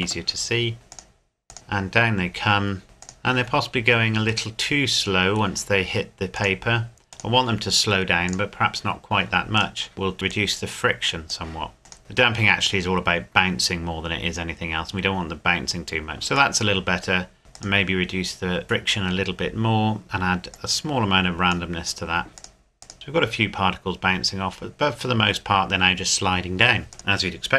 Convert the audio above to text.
easier to see. And down they come, and they're possibly going a little too slow once they hit the paper. I want them to slow down, but perhaps not quite that much. We'll reduce the friction somewhat. The damping actually is all about bouncing more than it is anything else. We don't want the bouncing too much. So that's a little better. And maybe reduce the friction a little bit more and add a small amount of randomness to that. So we've got a few particles bouncing off, but for the most part they're now just sliding down, as you'd expect.